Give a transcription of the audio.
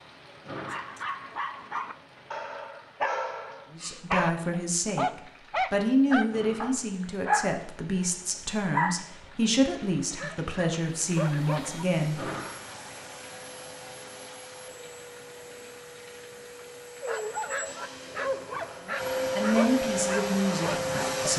die for his sake, but he knew that if he seemed to accept the beast's terms, he should at least have the pleasure of seeing them once again. And many pieces of music